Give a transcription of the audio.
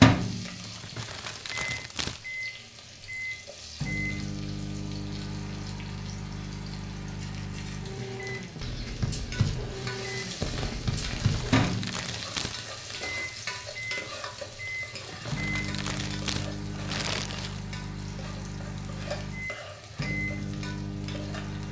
(no speech)